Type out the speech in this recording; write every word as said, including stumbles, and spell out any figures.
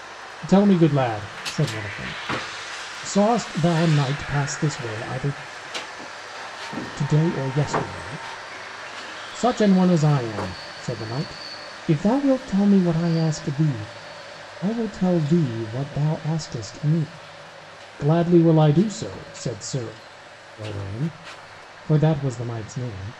"Tell me, good lad," said one of them, "sawest thou a knight pass this way either today or yesterday?" "Such an one as I am," said the knight. "If thou wilt tell me what I ask thee, I will tell thee what thou askest me." "Gladly will I do so," said Sir Gawaine, for that was the knight's name.